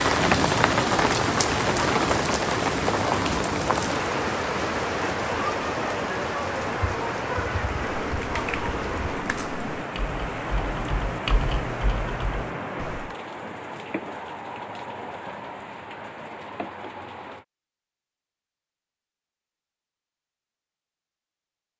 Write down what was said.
(no speech)